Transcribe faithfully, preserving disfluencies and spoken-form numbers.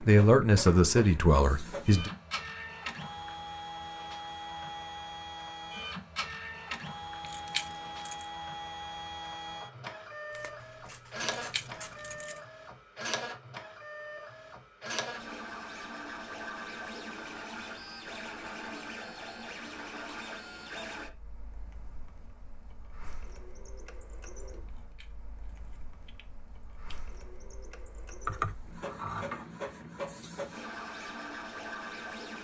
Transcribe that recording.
The alertness of the city dweller is